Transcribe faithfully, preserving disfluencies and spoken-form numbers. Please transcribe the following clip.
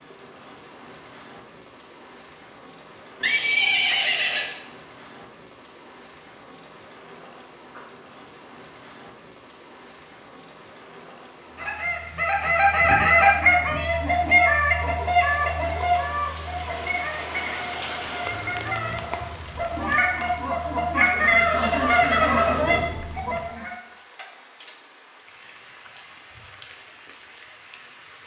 (no speech)